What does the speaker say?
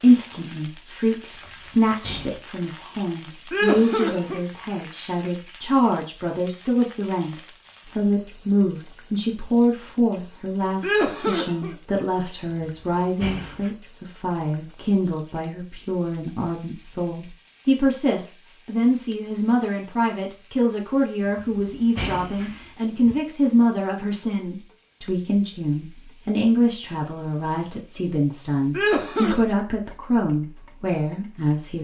Instantly, Freaks snatched it from his hand, waved it over his head, shouted, "Charge, brothers, fill up the ranks." Her lips moved, and she poured forth her last petition that left her as rising flakes of fire kindled by her pure and ardent soul. He persists, then sees his mother in private, kills a courtier who was eavesdropping, and convicts his mother of her sin. 'Twas week in June. An English traveller arrived at Siebenstein and put up at the Krone, where, as he